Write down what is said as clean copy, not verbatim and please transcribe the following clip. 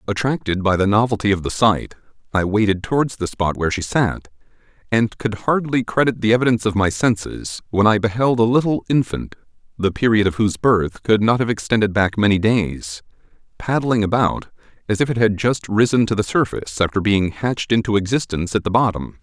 Attracted by the novelty of the sight, I waded towards the spot where she sat, and could hardly credit the evidence of my senses when I beheld a little infant, the period of whose birth could not have extended back many days, paddling about as if it had just risen to the surface after being hatched into existence at the bottom.